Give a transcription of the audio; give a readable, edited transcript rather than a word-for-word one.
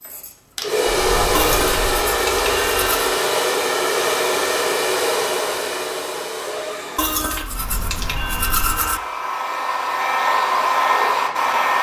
(no speech)